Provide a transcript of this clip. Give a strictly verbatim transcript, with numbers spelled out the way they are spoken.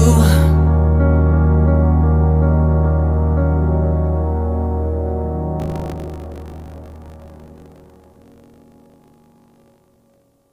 (no speech)